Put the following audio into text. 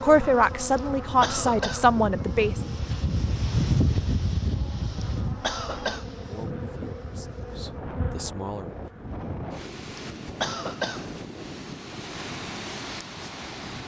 Courfeyrac suddenly caught sight of someone at the base. Before we feel ourselves, the smaller